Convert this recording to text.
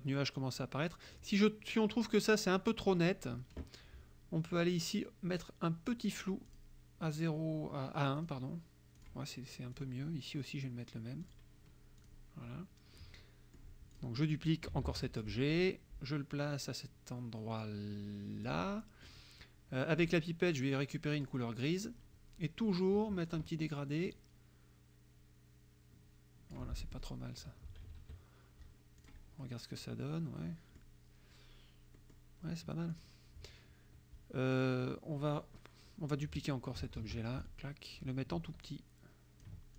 nuage commence à apparaître. Si on trouve que ça c'est un peu trop net, on peut aller ici mettre un petit flou à 1, pardon. Ouais, c'est un peu mieux. Ici aussi je vais le mettre le même. Voilà. Donc je duplique encore cet objet, je le place à cet endroit là. Avec la pipette je vais récupérer une couleur grise et toujours mettre un petit dégradé. Voilà, c'est pas trop mal ça. On regarde ce que ça donne, ouais. Ouais, c'est pas mal. On va dupliquer encore cet objet là, clac, le mettre en tout petit.